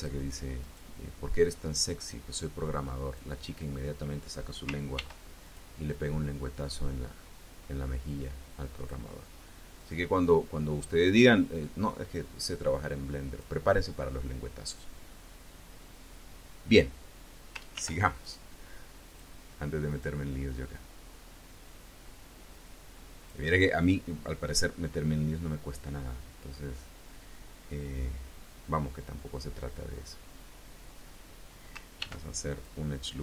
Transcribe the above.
que dice, ¿por qué eres tan sexy? Que soy programador. La chica inmediatamente saca su lengua y le pega un lengüetazo en la mejilla al programador. Así que cuando ustedes digan, no, es que sé trabajar en Blender, prepárense para los lengüetazos. Bien, sigamos. Antes de meterme en líos yo acá. Y mira que a mí, al parecer, meterme en líos no me cuesta nada. Entonces, vamos, que tampoco se trata de eso. Vamos a hacer un edge loop.